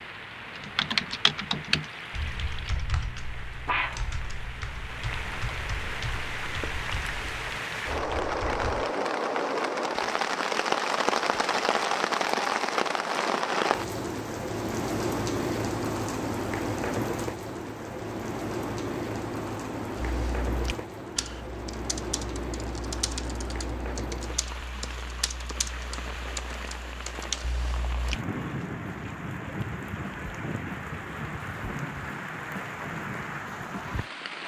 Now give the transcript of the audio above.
(no speech)